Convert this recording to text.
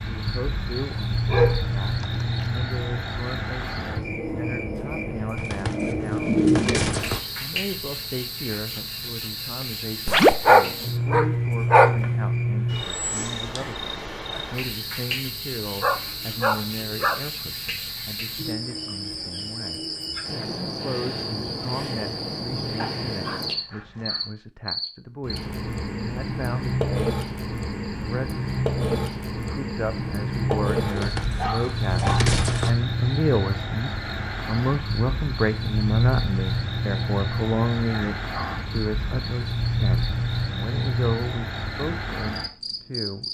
Code 2 and our map down may as well stay here until the time is 8 before coming out into the rubber made of the same material as an ordinary air cushion and extended on the same way. Closed in a strong net of 3-stage net, which net was attached to the buoy. I found red cooped up as we were in their low cabin, and a meal was a most welcome break in the monotony, therefore prolonging it to its utmost extent. When it was over, we both went to